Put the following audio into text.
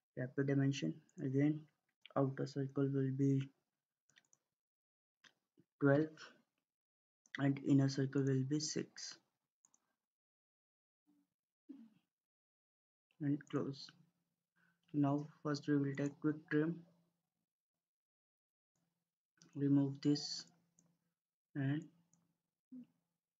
Tap dimension again. Outer circle will be 12 and inner circle will be 6 and close. Now first we will take quick trim, remove this and